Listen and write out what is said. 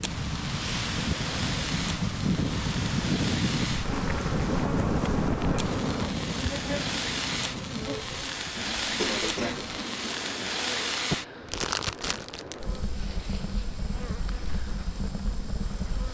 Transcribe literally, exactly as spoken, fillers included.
(no speech)